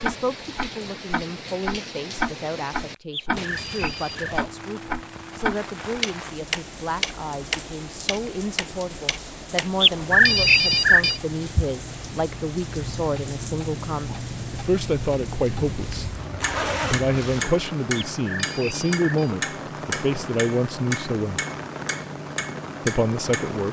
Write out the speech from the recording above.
He spoke to people looking them full in the face without affectation, and true, but without scruple, so that the brilliancy of his black eyes became so insupportable that more than one look had sunk beneath his, like the weaker sword in a single combat. At first I thought it quite hopeless, but I have unquestionably seen, for a single moment, the face that I once knew so well. Upon the second work,